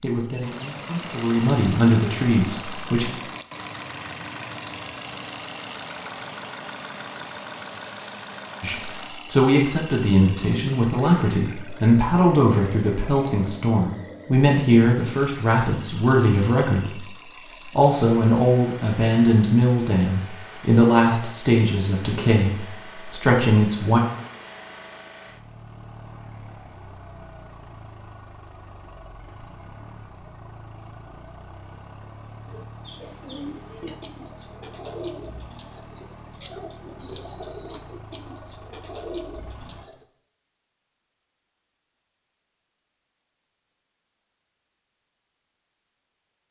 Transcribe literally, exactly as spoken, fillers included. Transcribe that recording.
It was getting uncomfortably muddy under the trees, which so we accepted the invitation with alacrity and paddled over through the pelting storm. We met here the first rapids worthy of record, also an old abandoned mill dam in the last stages of decay, stretching its white